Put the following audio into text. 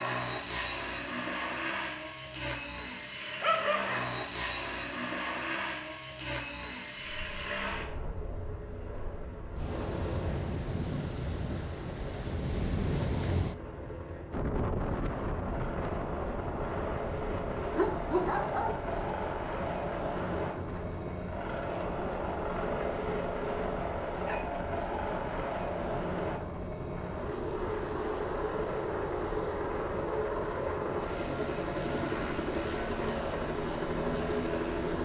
(no speech)